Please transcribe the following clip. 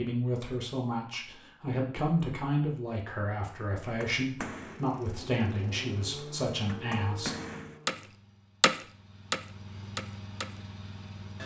with her so much, I had come to kind of like her after a fashion, notwithstanding she was such an ass.